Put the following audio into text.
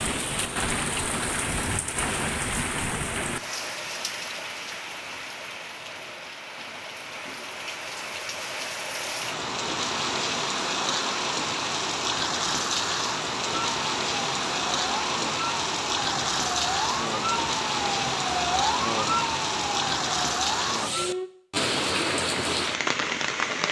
(no speech)